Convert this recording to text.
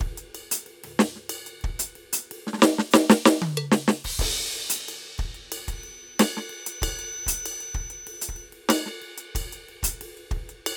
(no speech)